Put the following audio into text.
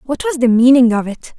What was the meaning of it?